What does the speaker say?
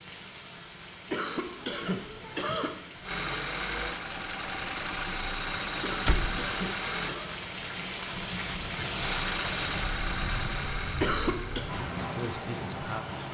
This fluid's business partners